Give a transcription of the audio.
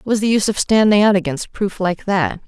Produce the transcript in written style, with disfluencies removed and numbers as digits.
was the use of standing out against proof like that?